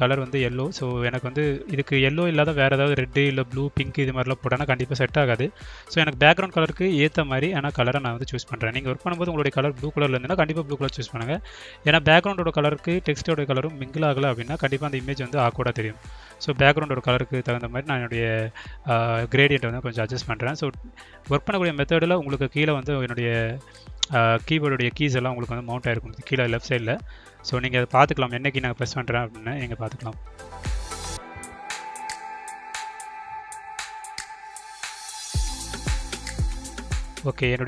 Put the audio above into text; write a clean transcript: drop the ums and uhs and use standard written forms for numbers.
Colour வந்து yellow. So எனக்கு வந்து இதுக்கு எல்லோ இல்லாத வேறு ஏதாவது ரெட்டு இல்லை ப்ளூ பிங்க் இது மாதிரிலாம் போட்டால் கண்டிப்பாக செட் ஆகாது. ஸோ எனக்கு பேக்ரவுண்ட் கலருக்கு ஏற்ற மாதிரி ஆனால் கலரை நான் வந்து சூஸ் பண்ணுறேன். நீங்கள் ஒர்க் பண்ணும்போது உங்களுடைய கலர் ப்ளூ கலரில் இருந்ததுன்னா கண்டிப்பாக ப்ளூ கலர் சூஸ் பண்ணுங்கள். ஏன்னா பேக்ரவுண்டோட கலருக்கு டெக்ஸ்டோட கலரும் மிங்கிள் ஆகலை அப்படின்னா கண்டிப்பாக அந்த இமேஜ் வந்து ஆக்வர்டாக தெரியும். ஸோ பேக்ரவுண்டோட கலருக்கு தகுந்த மாதிரி நான் என்னுடைய கிரேடியன்ட்டை வந்து கொஞ்சம் அட்ஜஸ்ட் பண்ணுறேன். ஸோ ஒர்க் பண்ணக்கூடிய மெத்தடில் உங்களுக்கு கீழே வந்து என்னுடைய கீபோர்டுடைய கீஸ் எல்லாம் உங்களுக்கு வந்து மவுண்ட் ஆகிருக்கும் கீழே லெஃப்ட் சைடில். ஸோ நீங்கள் அதை பார்த்துக்கலாம் என்னைக்கு நான் ப்ரெஸ் பண்ணுறேன் அப்படின்னு நீங்கள் பார்த்துக்கலாம். ஓகே,